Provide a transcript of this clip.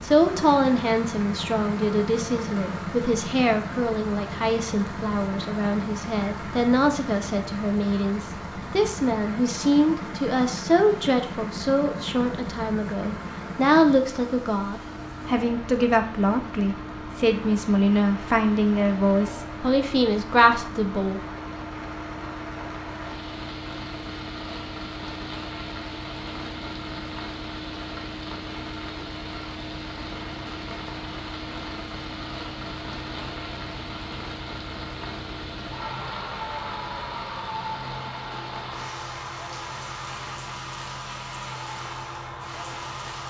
So tall and handsome and strong did Odysseus live, with his hair curling like hyacinth flowers around his head, that Nausicaa said to her maidens, "This man, who seemed to us so dreadful so short a time ago, now looks like a god." "Having to give up lottery," said Miss Molyneux, finding her voice. Polyphemus grasped the bowl.